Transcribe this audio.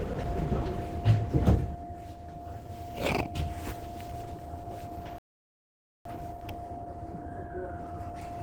(no speech)